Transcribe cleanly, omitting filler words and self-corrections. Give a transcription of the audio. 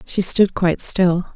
She stood quite still.